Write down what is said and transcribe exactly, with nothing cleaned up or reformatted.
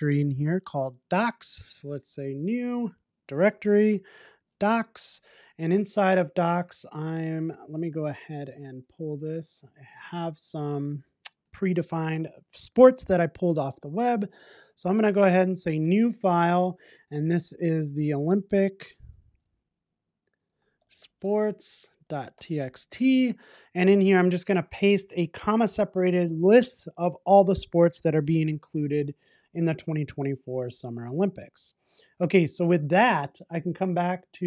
directory in here called docs. So let's say new directory, docs. And inside of docs, I'm, let me go ahead and pull this. I have some predefined sports that I pulled off the web. So I'm going to go ahead and say new file. And this is the Olympic sports.txt. And in here, I'm just going to paste a comma separated list of all the sports that are being included in the twenty twenty-four Summer Olympics. Okay, so with that, I can come back to